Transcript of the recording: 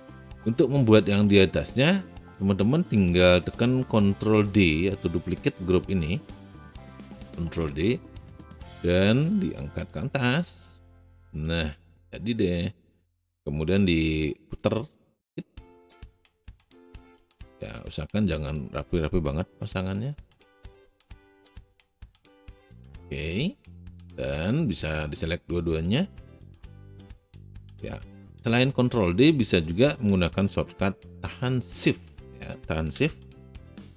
Untuk membuat yang di atasnya, teman-teman tinggal tekan Ctrl D atau duplicate grup ini, Ctrl D, dan diangkat ke atas. Nah, jadi deh. Kemudian diputer. Ya, usahakan jangan rapi-rapi banget pasangannya. Oke, dan bisa diselect dua-duanya. Ya, selain Ctrl D bisa juga menggunakan shortcut tahan Shift. Ya, tahan Shift.